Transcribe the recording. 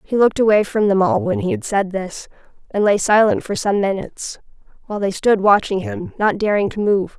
He looked away from them all when he had said this, and lay silent for some minutes, while they stood watching him, not daring to move.